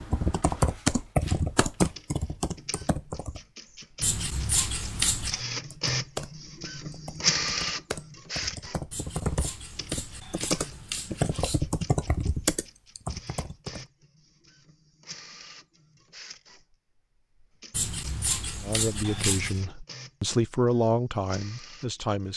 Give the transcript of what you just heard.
On the occasion, sleep for a long time. This time is